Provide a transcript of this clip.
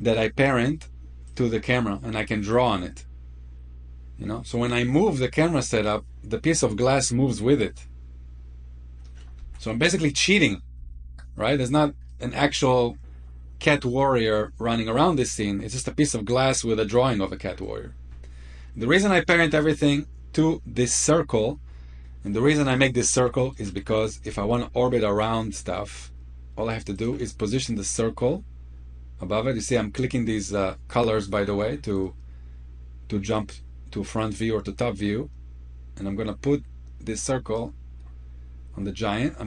that I parent to the camera, and I can draw on it. You know, so when I move the camera setup, the piece of glass moves with it. So I'm basically cheating, right? There's not an actual cat warrior running around this scene. It's just a piece of glass with a drawing of a cat warrior. The reason I parent everything to this circle, and the reason I make this circle, is because if I want to orbit around stuff, all I have to do is position the circle above it. You see I'm clicking these colors, by the way, to jump to front view or to top view, and I'm going to put this circle on the giant.